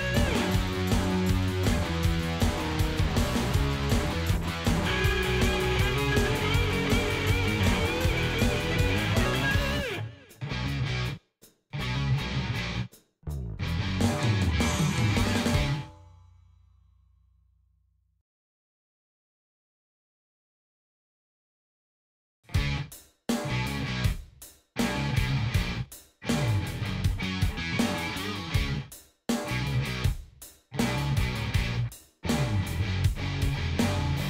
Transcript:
(no speech)